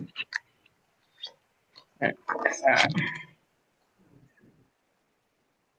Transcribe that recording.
(no speech)